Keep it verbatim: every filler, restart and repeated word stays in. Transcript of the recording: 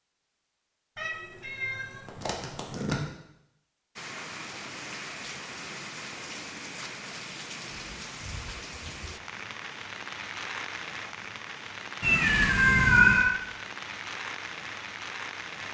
(no speech)